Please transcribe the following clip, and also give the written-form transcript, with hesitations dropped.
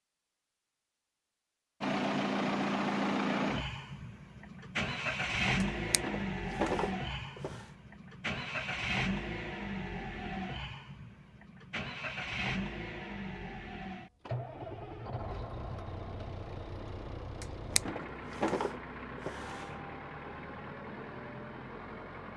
(no speech)